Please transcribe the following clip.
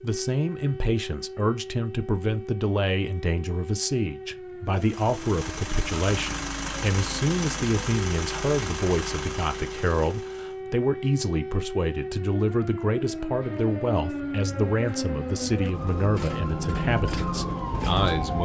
The same impatience urged him to prevent the delay and danger of a siege, by the offer of a capitulation, and as soon as the Athenians heard the voice of the Gothic herald, they were easily persuaded to deliver the greatest part of their wealth as the ransom of the city of Minerva and its inhabitants. Guys